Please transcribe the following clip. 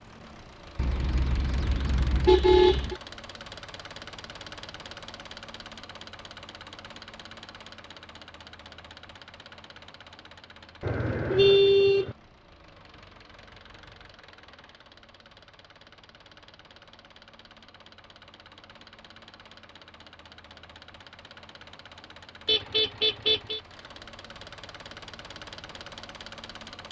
(no speech)